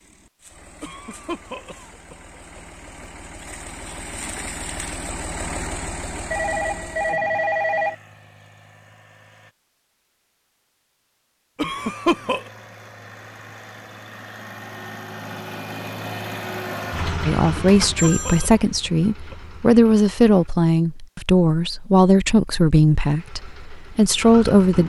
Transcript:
Off Race Street by 2nd Street, where there was a fiddle playing doors while their trunks were being packed, and strolled over the